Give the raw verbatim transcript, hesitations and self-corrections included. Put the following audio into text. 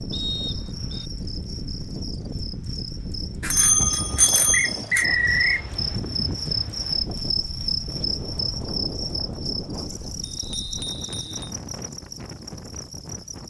(no speech)